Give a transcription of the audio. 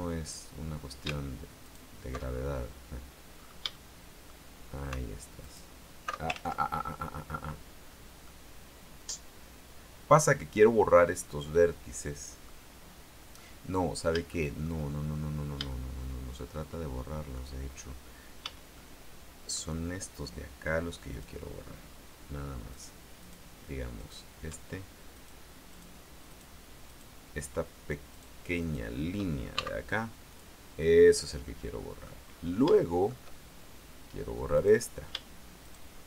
No es una cuestión de gravedad. Ahí estás. Pasa que quiero borrar estos vértices. No, ¿sabe qué? No se trata de borrarlos, de hecho. Son estos de acá los que yo quiero borrar. Nada más. Digamos, esta pequeña línea de acá. Eso es el que quiero borrar. Luego, quiero borrar esta.